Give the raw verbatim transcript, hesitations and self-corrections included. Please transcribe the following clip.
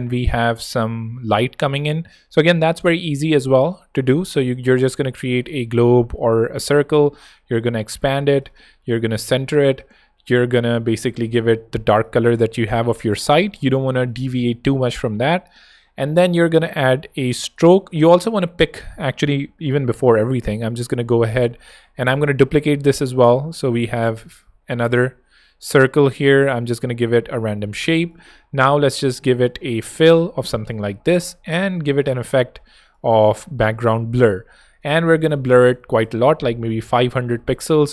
we have some light coming in. So again, that's very easy as well to do. So you, you're just going to create a globe or a circle. You're going to expand it. You're going to center it. You're going to basically give it the dark color that you have of your site. You don't want to deviate too much from that. And then you're going to add a stroke. You also want to pick, actually, even before everything, I'm just going to go ahead and I'm going to duplicate this as well. So we have another circle here. I'm just going to give it a random shape. Now let's just give it a fill of something like this and give it an effect of background blur. And we're going to blur it quite a lot, like maybe five hundred pixels.